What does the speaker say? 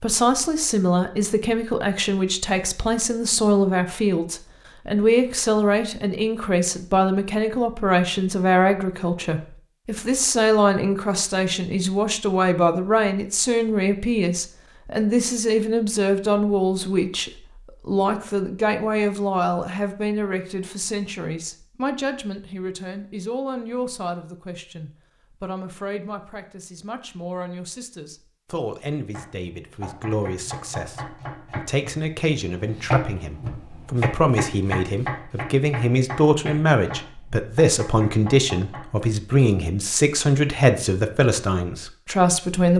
Precisely similar is the chemical action which takes place in the soil of our fields, and we accelerate and increase it by the mechanical operations of our agriculture. If this saline incrustation is washed away by the rain, it soon reappears, and this is even observed on walls which, like the Gateway of Lyle, have been erected for centuries. My judgment, he returned, is all on your side of the question, but I'm afraid my practice is much more on your sister's. Saul envies David for his glorious success, and takes an occasion of entrapping him, from the promise he made him of giving him his daughter in marriage, but this upon condition of his bringing him 600 heads of the Philistines. Trust between the